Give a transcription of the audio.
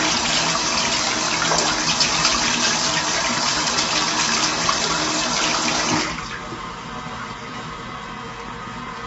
(no speech)